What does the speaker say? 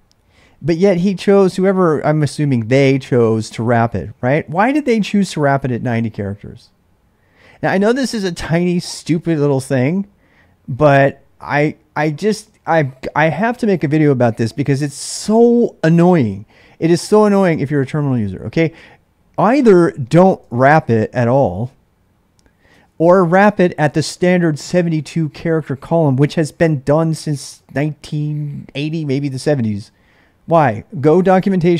But yet he chose, whoever, I'm assuming they chose to wrap it, right? Why did they choose to wrap it at 90 characters? Now, I know this is a tiny, stupid little thing, but I have to make a video about this because it's so annoying. It is so annoying if you're a terminal user, okay? Either don't wrap it at all, or wrap it at the standard 72 character column, which has been done since 1980, maybe the 70s. Why? Go documentation.